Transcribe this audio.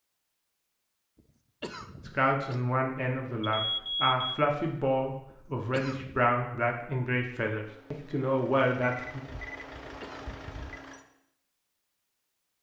Scouts on one end of the lap are a fluffy ball of reddish brown, black and gray feathers. To know well that